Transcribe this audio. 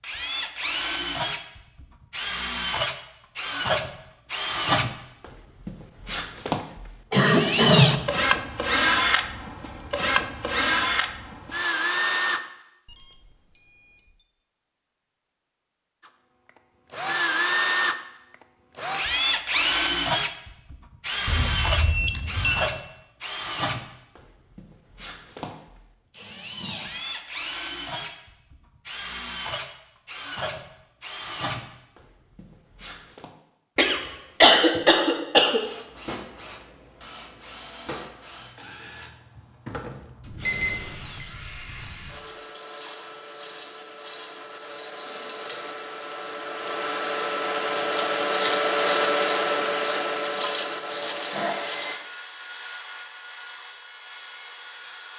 (no speech)